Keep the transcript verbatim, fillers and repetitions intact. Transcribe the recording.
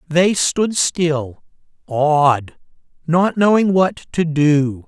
They stood still, awed, not knowing what to do.